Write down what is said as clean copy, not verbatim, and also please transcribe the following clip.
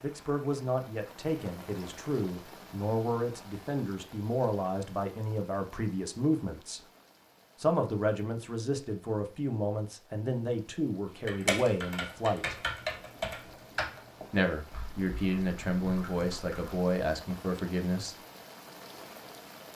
Vicksburg was not yet taken, it is true, nor were its defenders demoralized by any of our previous movements. Some of the regiments resisted for a few moments, and then they too were carried away in the flight. Never, he repeated in a trembling voice like a boy asking for forgiveness.